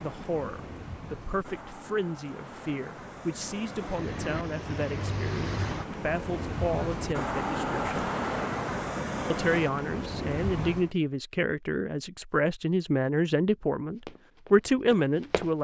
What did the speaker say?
The horror, the perfect frenzy of fear, which seized upon the town after that experience, baffles all attempt at description. Military honors, and the dignity of his character, as expressed in his manners and deportment, were too eminent to allow